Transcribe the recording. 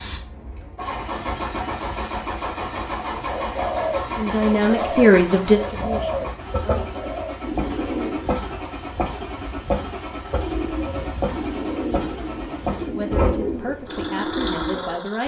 and dynamic theories of distribution. Whether it is perfectly apprehended by the right